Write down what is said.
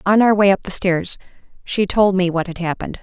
On our way up the stairs, she told me what had happened.